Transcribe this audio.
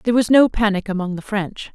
There was no panic among the French.